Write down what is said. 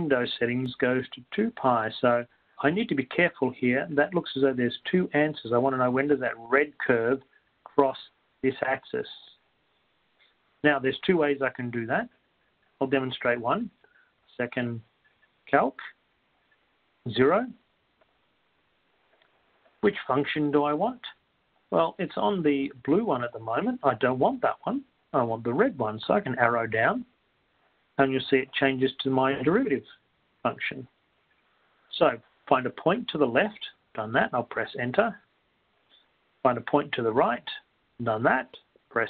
window settings goes to 2 pi. So I need to be careful here. That looks as though there's 2 answers. I want to know when does that red curve cross this axis. Now, there's 2 ways I can do that. I'll demonstrate one. Second calc, 0. Which function do I want? Well, it's on the blue one at the moment. I don't want that one. I want the red one. So I can arrow down, and you'll see it changes to my derivative function. So find a point to the left, done that, I'll press enter. Find a point to the right, done that, press